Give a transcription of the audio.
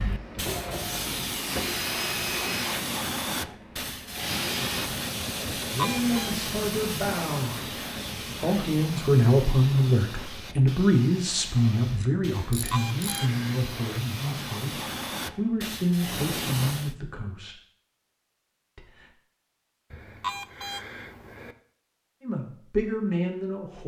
Bound. All hands were now upon the work, and a breeze sprang up very opportunely from the northward and northward. We were soon close along with the coast. I'm a bigger man than a horse.